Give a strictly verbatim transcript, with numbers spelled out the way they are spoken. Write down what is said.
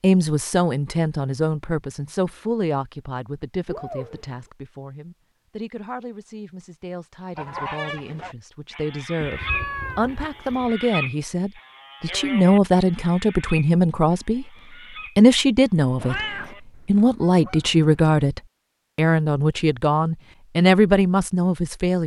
Ames was so intent on his own purpose and so fully occupied with the difficulty of the task before him that he could hardly receive Missus Dale's tidings with all the interest which they deserve. "Unpack them all again," he said. Did she know of that encounter between him and Crosby? And if she did know of it, in what light did she regard it? Errand on which he had gone, and everybody must know of his failure.